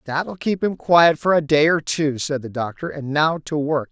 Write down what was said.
That'll keep him quiet for a day or two, said the doctor, and now to work.